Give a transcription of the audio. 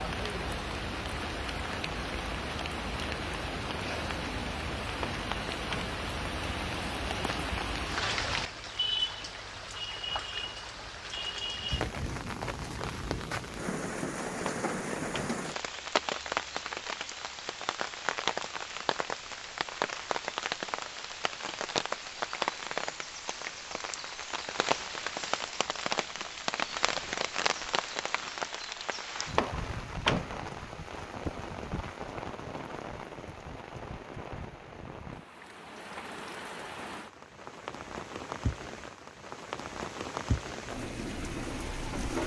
(no speech)